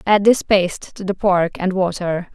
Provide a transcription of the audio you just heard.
Add this paste to the pork and water.